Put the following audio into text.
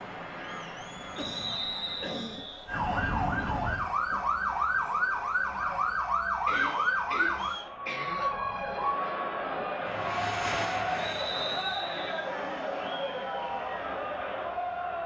(no speech)